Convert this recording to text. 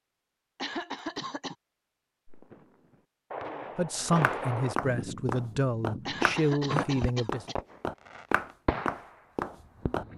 had sunk in his breast with a dull, chill feeling of disappointment.